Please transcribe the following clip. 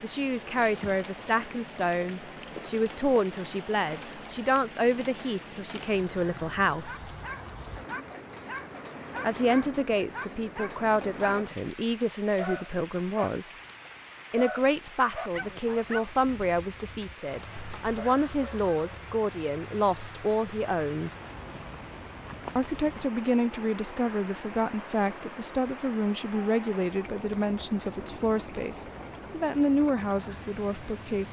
The shoes carried her over stack and stone. She was torn till she bled. She danced over the heath till she came to a little house. As he entered the gates, the people crowded round him, eager to know who the pilgrim was. In a great battle, the King of Northumbria was defeated, and one of his lords, Gordian, lost all he owned. Architects are beginning to rediscover the forgotten fact that the stud of a room should be regulated by the dimensions of its floor space, so that in the newer houses the dwarf bookcase